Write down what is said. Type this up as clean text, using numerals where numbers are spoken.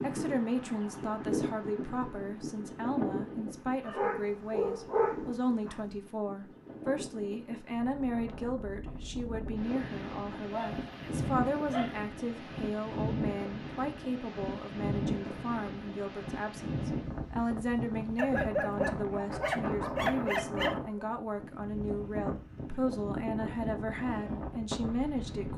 Exeter matrons thought this hardly proper, since Alma, in spite of her grave ways, was only 24. Firstly, if Anna married Gilbert, she would be near her all her life. His father was an active, hale old man, quite capable of managing the farm in Gilbert's absence. Alexander McNair had gone to the West 2 years previously and got work on a new rail proposal Anna had ever had, and she managed it